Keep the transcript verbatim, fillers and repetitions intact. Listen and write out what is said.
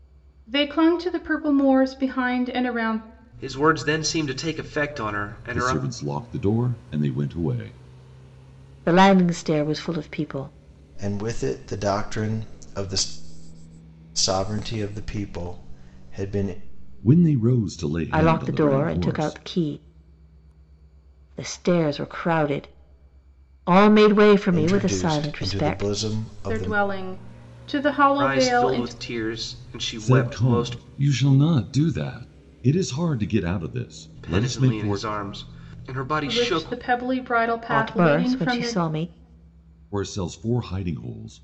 They clung to the purple moors behind and around. His words then seemed to take effect on her, and the her servants locked the door, and they went away. The landing stair was full of people, and with it the doctrine of the sovereignty of the people had been. When they rose to lay hand I locked the, the door and took out the key. The stairs were crowded. All made way for me with a silent respect. The bosom of their the dwelling, to the hollow eyes veil filled with tears, and she wept calm, most. You shall not do that. It is hard to get out of this. Penitently in his arms, and her body shook. The pebbly bridle path leading from when she saw me. Where it sells four hiding holes.